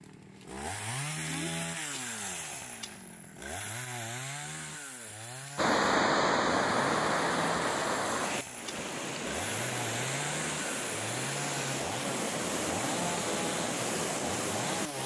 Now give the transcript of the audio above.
(no speech)